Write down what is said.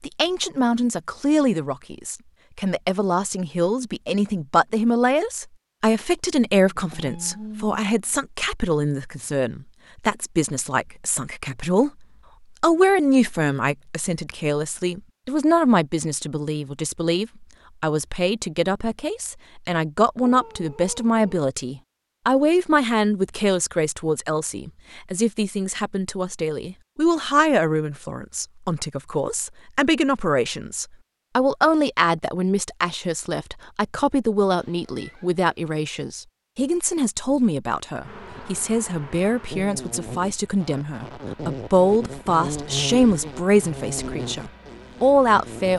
The ancient mountains are clearly the Rockies. Can the everlasting hills be anything but the Himalayas? I affected an air of confidence, for I had sunk capital in the concern. That's businesslike, sunk capital. Oh, we're a new firm, I assented carelessly. It was none of my business to believe or disbelieve. I was paid to get up our case, and I got one up to the best of my ability. I waved my hand with careless grace towards Elsie, as if these things happened to us daily. We will hire a room in Florence, on tick of course, and begin operations. I will only add that when Mr. Ashurst left, I copied the will out neatly, without erasures. Higginson has told me about her. He says her bare appearance would suffice to condemn her. A bold, fast, shameless, brazen-faced creature. All out fair